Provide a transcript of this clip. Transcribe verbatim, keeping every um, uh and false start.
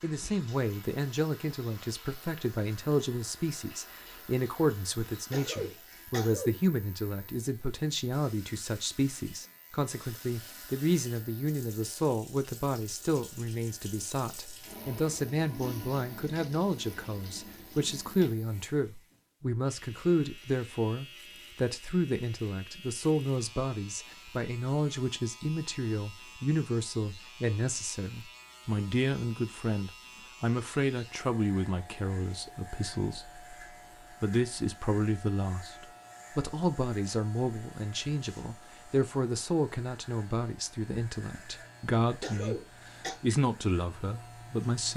In the same way, the angelic intellect is perfected by intelligible species, in accordance with its nature, whereas the human intellect is in potentiality to such species. Consequently, the reason of the union of the soul with the body still remains to be sought, and thus a man born blind could have knowledge of colors, which is clearly untrue. We must conclude, therefore, that through the intellect the soul knows bodies by a knowledge which is immaterial, universal, and necessary. My dear and good friend, I am afraid I trouble you with my querulous epistles, but this is probably the last. But all bodies are mobile and changeable, therefore the soul cannot know bodies through the intellect. God to me is not to love her, but myself.